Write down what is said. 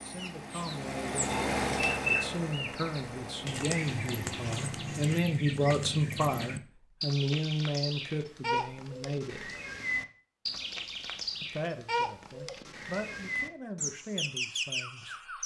Send the Conway soon returned with some game to the car, and then he brought some fire, and the young man cooked the game and ate it. That is awful, but you can't understand these things.